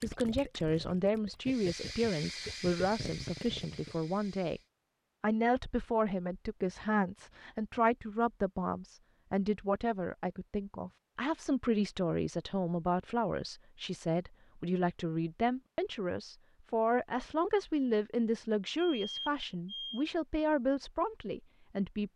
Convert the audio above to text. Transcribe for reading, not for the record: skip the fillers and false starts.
His conjectures on their mysterious appearance will rouse him sufficiently for one day. I knelt before him and took his hands, and tried to rub the palms, and did whatever I could think of. "I have some pretty stories at home about flowers," she said. "Would you like to read them?" "Adventurous, for as long as we live in this luxurious fashion, we shall pay our bills promptly, and be